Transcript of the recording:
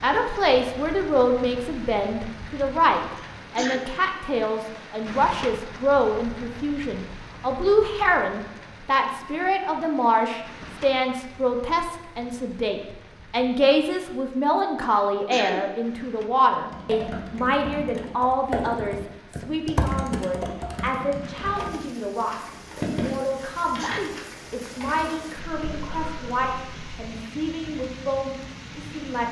At a place where the road makes a bend to the right, and the cattails and rushes grow in profusion, a blue heron, that spirit of the marsh, stands grotesque and sedate, and gazes with melancholy air into the water, mightier than all the others, sweeping onward, as if challenging the rock in mortal combat, its mighty curving crest white and seething with foam, hissing like